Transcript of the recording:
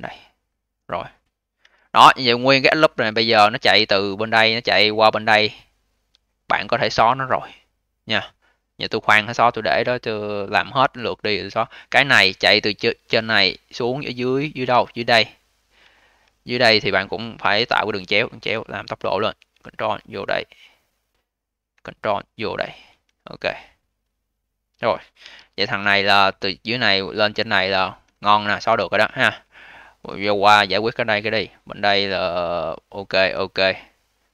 Đây. Rồi. Đó, như vậy nguyên cái loop này bây giờ nó chạy từ bên đây, nó chạy qua bên đây. Bạn có thể xóa nó rồi nha. Giờ tôi khoan hay xóa, tôi để đó tôi làm hết lượt đi rồi xóa. Cái này chạy từ trên này xuống ở dưới đâu? Dưới đây. Dưới đây thì bạn cũng phải tạo cái đường chéo, làm tốc độ lên. Control vô đây. Control vô đây. Ok. Rồi. Vậy thằng này là từ dưới này lên trên này là ngon nè, xóa được rồi đó ha. Vô qua giải quyết cái đây cái đi. Bên đây là ok.